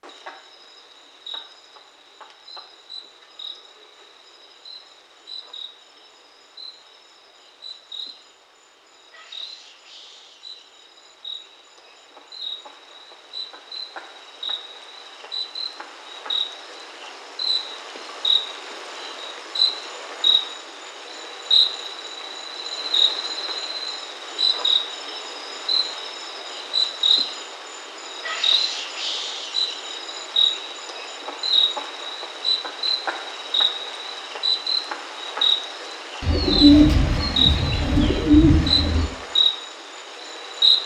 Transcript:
(no speech)